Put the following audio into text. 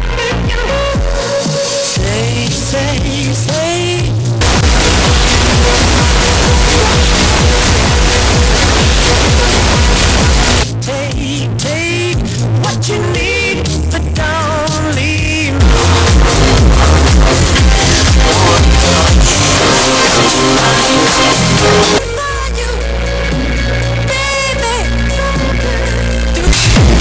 (no speech)